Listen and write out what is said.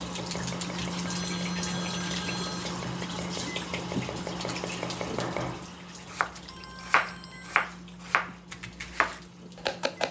(no speech)